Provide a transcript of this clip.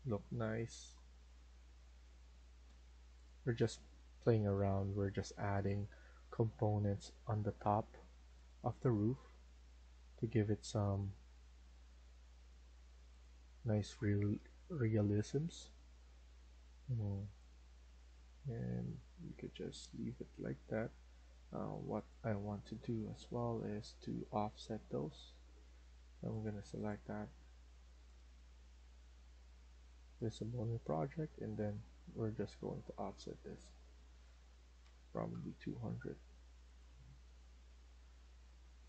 look nice. We're just playing around, we're just adding components on the top of the roof to give it some nice realisms. And you could just leave it like that. What I want to do as well is to offset those. I'm going to select that visible in project, and then we're just going to offset this probably 200.